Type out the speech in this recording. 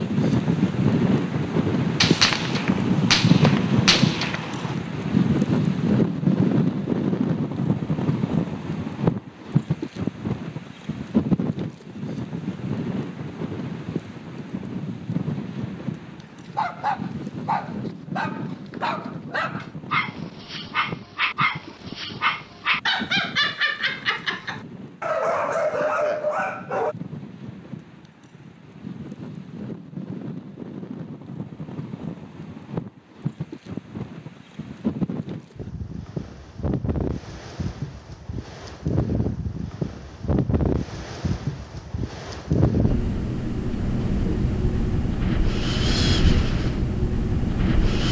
(no speech)